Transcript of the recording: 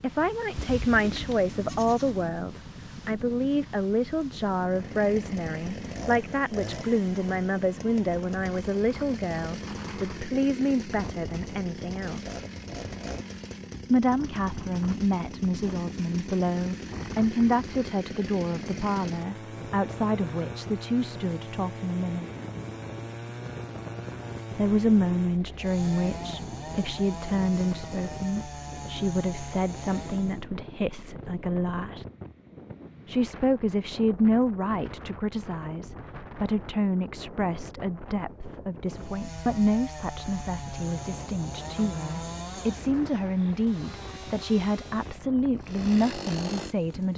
If I might take my choice of all the world, I believe a little jar of rosemary, like that which bloomed in my mother's window when I was a little girl, would please me better than anything else. Madame Catherine met Mrs. Osmond below, and conducted her to the door of the parlour, outside of which the two stood talking a minute. There was a moment during which, if she had turned and spoken, she would have said something that would hiss like a lash. She spoke as if she had no right to criticize, but her tone expressed a depth of disappointment. But no such necessity was distinct to her. It seemed to her, indeed, that she had absolutely nothing to say to Madame